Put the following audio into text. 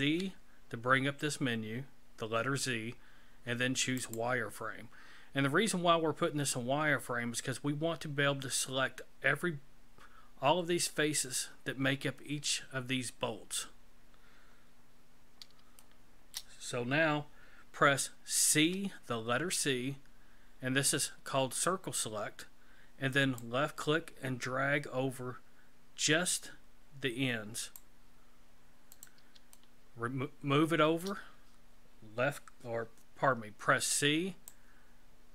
Z to bring up this menu, the letter Z, and then choose wireframe. And the reason why we're putting this in wireframe is because we want to be able to select all of these faces that make up each of these bolts. So now press C, the letter C, and this is called circle select, and then left click and drag over just the ends. Move it over, press C,